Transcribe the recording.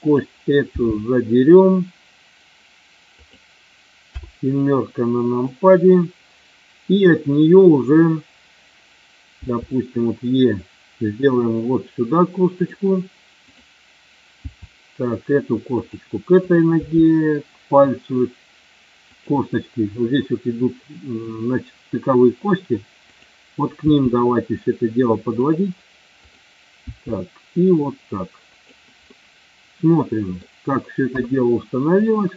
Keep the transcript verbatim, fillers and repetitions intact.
кость эту задерем. Семерка на нампаде. И от нее уже, допустим, вот Е сделаем вот сюда косточку. Так, эту косточку к этой ноге, к пальцу косточки. Вот здесь вот идут, значит, стыковые кости. Вот к ним давайте все это дело подводить. Так, и вот так. Смотрим, как все это дело установилось.